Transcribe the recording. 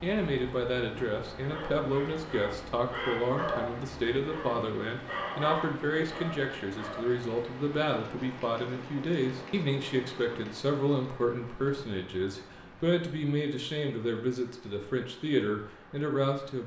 Animated by that address, Anna Pavlovna's guests talked for a long time of the state of the fatherland, and offered various conjectures as to the result of the battle to be fought in a few days. In the evening she expected several important personages, who had to be made ashamed of their visits to the French theatre, and aroused to